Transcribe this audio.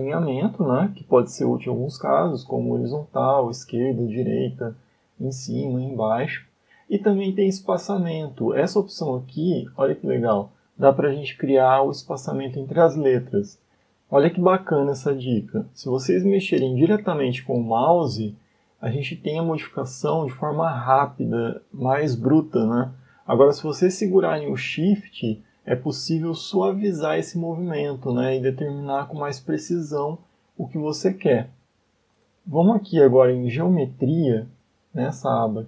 alinhamento, né, que pode ser útil em alguns casos, como horizontal, esquerda, direita, em cima, embaixo. E também tem espaçamento. Essa opção aqui, olha que legal, dá para a gente criar o espaçamento entre as letras. Olha que bacana essa dica. Se vocês mexerem diretamente com o mouse, a gente tem a modificação de forma rápida, mais bruta, né? Agora, se vocês segurarem o Shift, é possível suavizar esse movimento, né? E determinar com mais precisão o que você quer. Vamos aqui agora em Geometria, nessa aba